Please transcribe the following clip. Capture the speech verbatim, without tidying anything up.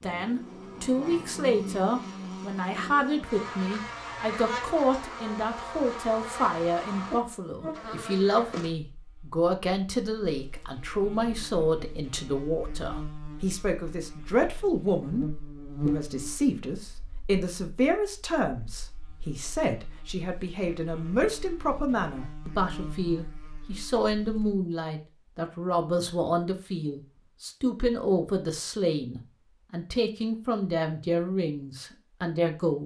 Then, two weeks later, when I had it with me, I got caught in that hotel fire in Buffalo. If you love me, go again to the lake and throw my sword into the water. He spoke of this dreadful woman who has deceived us in the severest terms. He said she had behaved in a most improper manner. Battlefield, he saw in the moonlight that robbers were on the field, stooping over the slain and taking from them their rings and their gold.